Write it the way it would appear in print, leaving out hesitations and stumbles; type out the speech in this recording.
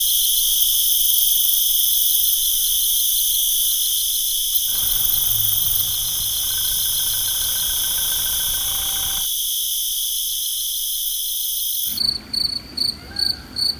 (no speech)